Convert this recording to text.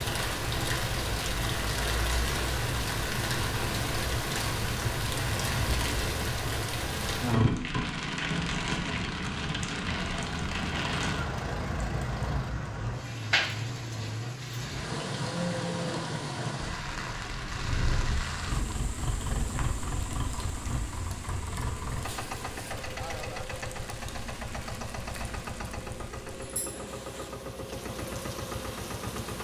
(no speech)